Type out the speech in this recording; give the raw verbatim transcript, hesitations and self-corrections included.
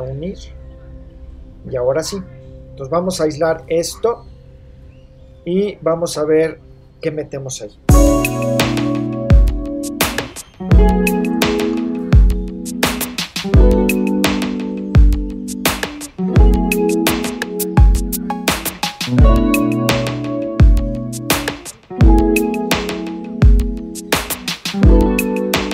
unir. Y ahora sí. Entonces vamos a aislar esto y vamos a ver qué metemos ahí.